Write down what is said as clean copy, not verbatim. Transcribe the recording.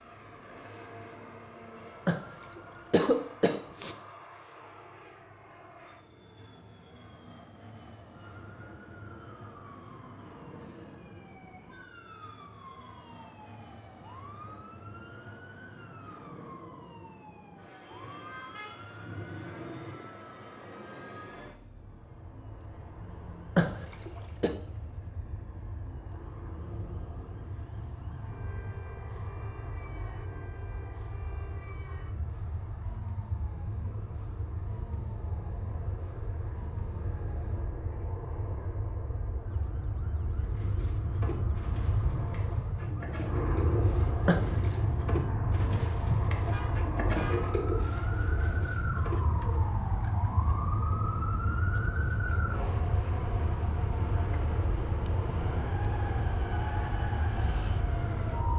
(no speech)